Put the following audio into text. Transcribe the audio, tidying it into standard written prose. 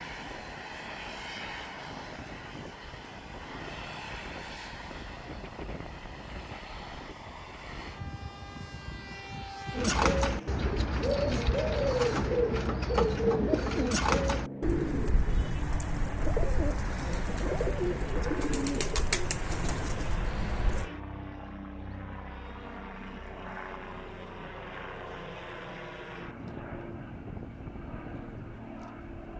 (no speech)